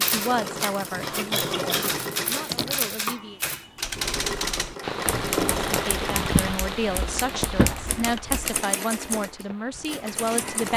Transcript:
He was, however, irritated, not a little alleviated. After an ordeal of such duress, now testified once more to the mercy as well as to the